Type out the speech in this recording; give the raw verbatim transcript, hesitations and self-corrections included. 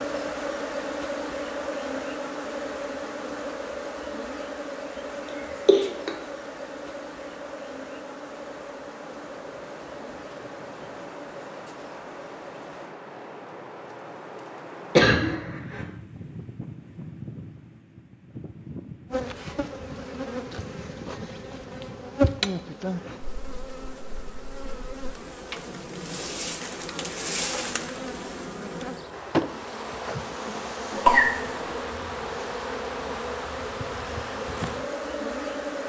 Oh putain.